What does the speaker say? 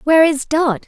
Where is Dot?